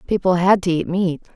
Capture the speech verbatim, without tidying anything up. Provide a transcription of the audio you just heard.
People had to eat meat.